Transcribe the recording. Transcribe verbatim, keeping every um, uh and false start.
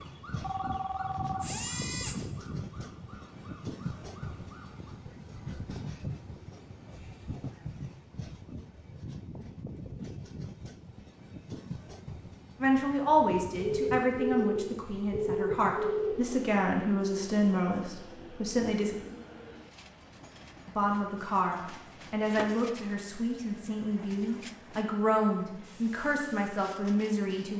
Eventually always did to everything on which the queen had set her heart. This again, who was a stern moralist, was certainly dis- at the bottom of the car, and as I looked at her sweet and saintly beauty, I groaned and cursed myself for the misery into